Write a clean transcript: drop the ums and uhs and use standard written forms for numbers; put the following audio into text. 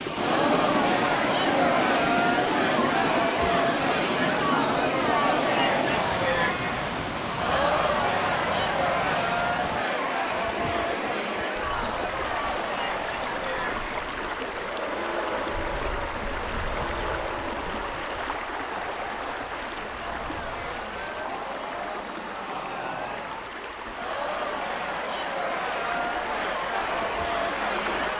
(no speech)